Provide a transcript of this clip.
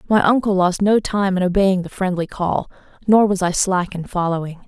My uncle lost no time in obeying the friendly call, nor was I slack in following.